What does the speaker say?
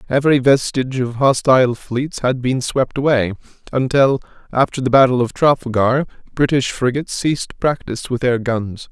Every vestige of hostile fleets had been swept away, until, after the Battle of Trafalgar, British frigates ceased practice with their guns.